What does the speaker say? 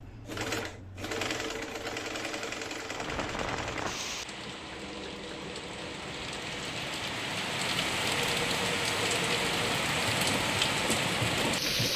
(no speech)